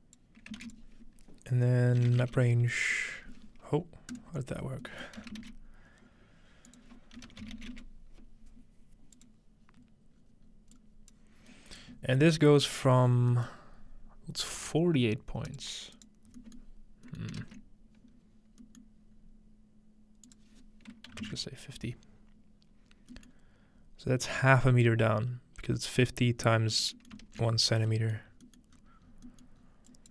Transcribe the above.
And then map range. Oh, how did that work? And this goes from, it's 48 points. Just say 50. So that's half a meter down because it's 50 times 1 centimeter.